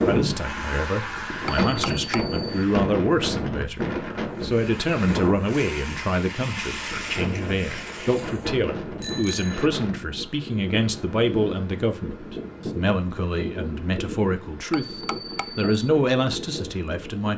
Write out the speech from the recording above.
By this time, however, my master's treatment grew rather worse than better, so I determined to run away and try the country for a change of air. Dr. Taylor, who was imprisoned for speaking against the Bible and the government, melancholy and metaphorical truth, there is no elasticity left in my